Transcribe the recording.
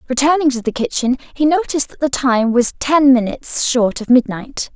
Returning to the kitchen, he noticed that the time was 10 minutes short of midnight.